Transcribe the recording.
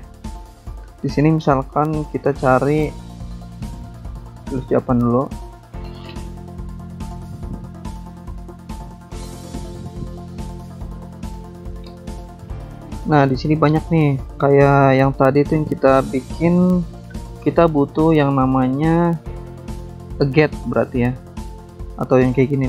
Di sini misalkan kita cari tulis jawaban dulu. Nah, di sini banyak nih, kayak yang tadi tuh yang kita bikin, kita butuh yang namanya get berarti ya, atau yang kayak gini